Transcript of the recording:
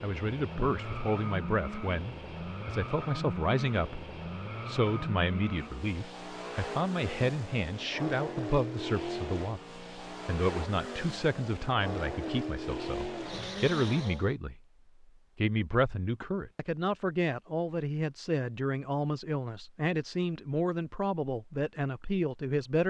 I was ready to burst with holding my breath when, as I felt myself rising up, so to my immediate relief, I found my head and hands shoot out above the surface of the water. And though it was not 2 seconds of time that I could keep myself so, yet it relieved me greatly, gave me breath and new courage. I could not forget all that he had said during Alma's illness, and it seemed more than probable that an appeal to his better